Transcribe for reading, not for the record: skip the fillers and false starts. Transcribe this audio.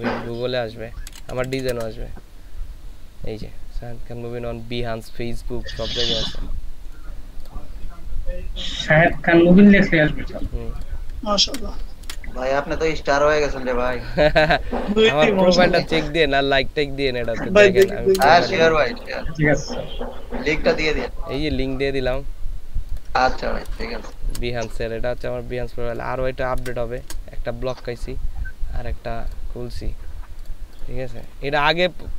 গুগলে আসবে আমার ডিজাইনও আসবে এই যে শাহিদ খান মুভি অন বিহান্স ফেসবুক সব জায়গায় আছে শাহিদ খান মুভি লিখে আসবে মাশাআল্লাহ ভাই আপনি তো স্টার হয়ে গেছেন রে ভাই আমার প্রোফাইলটা চেক দিয়ে না লাইক টেক দিয়ে না এটাতে দেখেন হ্যাঁ শেয়ার ভাই ঠিক আছে লিংকটা দিয়ে দিন এই যে লিংক দিয়ে দিলাম আচ্ছা ভাই ঠিক আছে বিহান্সের এটা হচ্ছে আমার বিহান্স প্রোফাইল আর ওইটা আপডেট হবে একটা ব্লক খাইছি আর একটা খুলছি ঠিক আছে এটা আগে